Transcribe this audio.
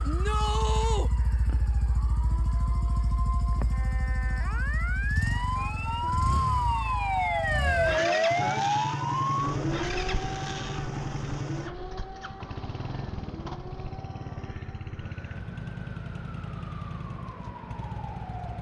No!